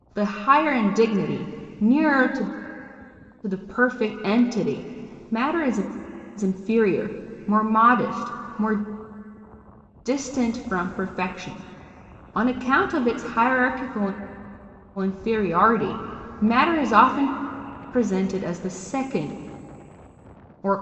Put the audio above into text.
but higher in dignity, nearer to the perfect entity. Matter is inferior, more modest, more distant from perfection. On account of its hierarchical inferiority, matter is often presented as the second